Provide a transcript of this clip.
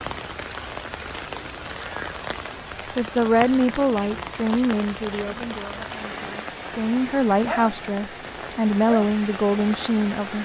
With the red maple light streaming in through the open door behind her, staining her lighthouse dress and mellowing the golden sheen of her